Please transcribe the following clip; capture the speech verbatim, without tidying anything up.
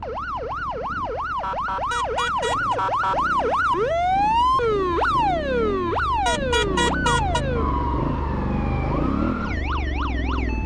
(no speech)